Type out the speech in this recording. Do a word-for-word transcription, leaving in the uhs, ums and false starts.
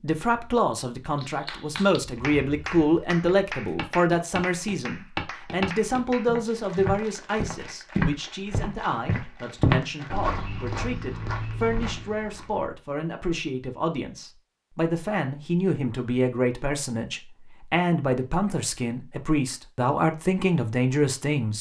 The Frappe clause of the contract was most agreeably cool and delectable for that summer season, and the sample doses of the various ices, in which cheese and I, not to mention Paul, were treated, furnished rare sport for an appreciative audience. By the fan he knew him to be a great personage, and by the panther skin a priest. Thou art thinking of dangerous things,